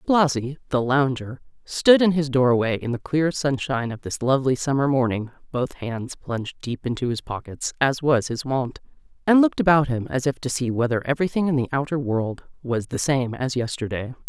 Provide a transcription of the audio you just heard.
Blasi, the lounger, stood in his doorway in the clear sunshine of this lovely summer morning, both hands plunged deep into his pockets, as was his wont, and looked about him as if to see whether everything in the outer world was the same as yesterday.